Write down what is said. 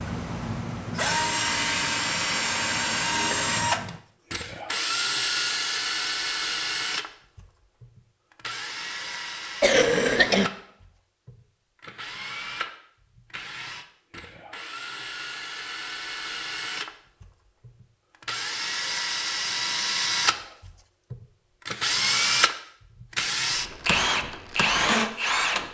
(no speech)